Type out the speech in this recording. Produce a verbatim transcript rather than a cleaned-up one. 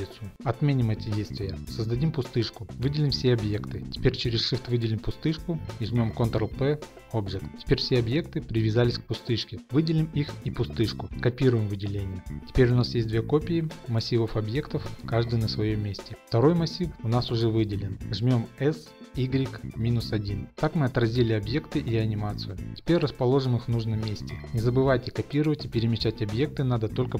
Отменим эти действия. Создадим пустышку. Выделим все объекты. Теперь через Shift выделим пустышку и жмем контрол пэ, Object. Теперь все объекты привязались к пустышке. Выделим их и пустышку. Копируем выделение. Теперь у нас есть две копии массивов объектов, каждый на своем месте. Второй массив у нас уже выделен. Жмем S, Y, минус один. Так мы отразили объекты и анимацию. Теперь расположим их в нужном месте. Не забывайте, копировать и перемещать объекты надо только